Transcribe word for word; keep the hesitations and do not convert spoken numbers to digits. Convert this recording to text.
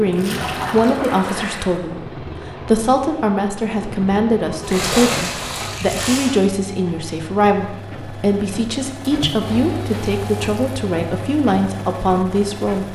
One of the officers told me, "The Sultan, our master, hath commanded us to acquaint you that he rejoices in your safe arrival, and beseeches each of you to take the trouble to write a few lines upon this roll,